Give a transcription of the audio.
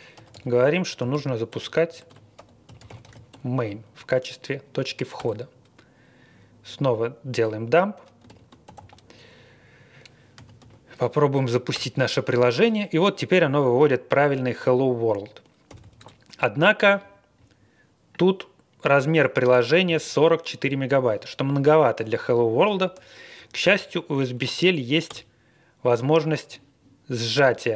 говорим, что нужно запускать main в качестве точки входа. Снова делаем dump. Попробуем запустить наше приложение. И вот теперь оно выводит правильный Hello World. Однако тут размер приложения 44 мегабайта, что многовато для Hello World. К счастью, у SBCL есть возможность сжатия